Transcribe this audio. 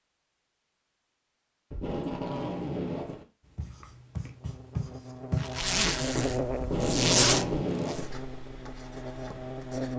(no speech)